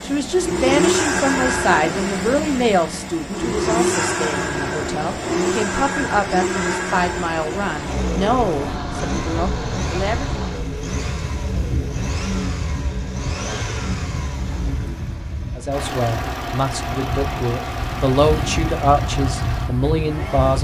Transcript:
She was just vanishing from my side when the burly male student, who was also staying in the hotel, came puffing up after his 5-mile run. "No," said the girl. "The laboratory." As elsewhere, masked with ductwork, the low Tudor arches, the mullioned bars